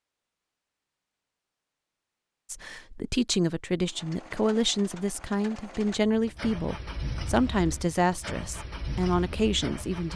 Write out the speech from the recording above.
the teaching of a tradition that coalitions of this kind have been generally feeble, sometimes disastrous, and on occasions even